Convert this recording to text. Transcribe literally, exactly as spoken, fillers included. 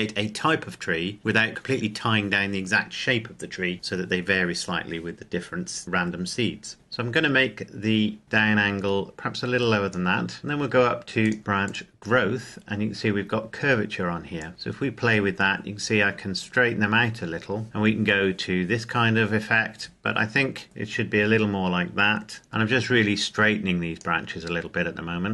a type of tree without completely tying down the exact shape of the tree so that they vary slightly with the different random seeds. So I'm going to make the down angle perhaps a little lower than that, and then we'll go up to branch growth, and you can see we've got curvature on here. So if we play with that, you can see I can straighten them out a little, and we can go to this kind of effect, but I think it should be a little more like that. And I'm just really straightening these branches a little bit at the moment.